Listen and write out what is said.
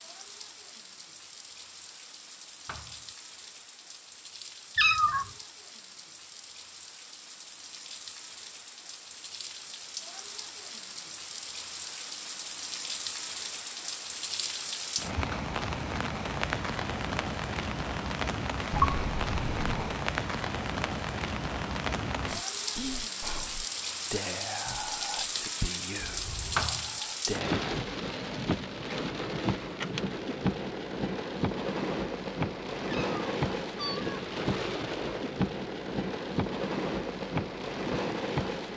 (no speech)